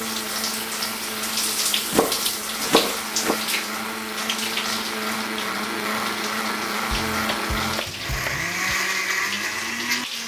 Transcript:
(no speech)